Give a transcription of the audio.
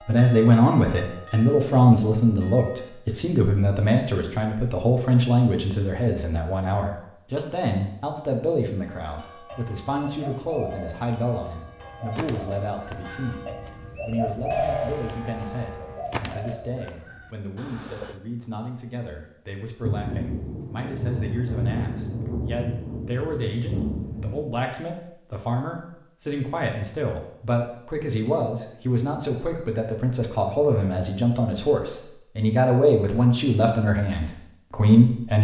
But as they went on with it, and little Franz listened and looked, it seemed to him that the master was trying to put the whole French language into their heads in that 1 hour. Just then, out stepped Billy from the crowd, with his fine suit of clothes and his high bell on him. The bull was led out to be seen. When he was led past Billy, he bent his head, and to this day, when the wind sets the reeds nodding together, they whisper laughing, "Midas has the ears of an ass." Yet, there were the agent, the old blacksmith, the farmer, sitting quiet and still. But, quick as he was not so quick but that the princess caught hold of him as he jumped on his horse, and he got away with one shoe left in her hand. Queen and